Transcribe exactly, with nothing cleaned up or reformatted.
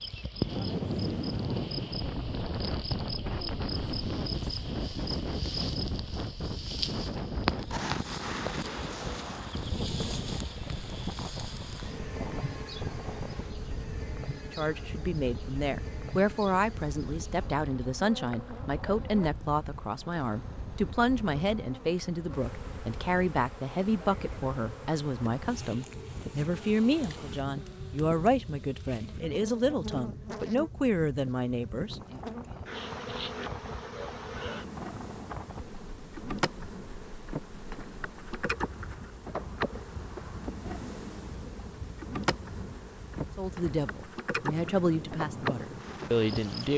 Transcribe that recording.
Charge should be made from there. Wherefore I presently stepped out into the sunshine, my coat and neckcloth across my arm, to plunge my head and face into the brook, and carry back the heavy bucket for her, as was my custom. "Never fear me, Uncle John. You are right, my good friend. It is a little tongue, but no queerer than my neighbours." Sold to the devil. May I trouble you to pass the butter? Really didn't do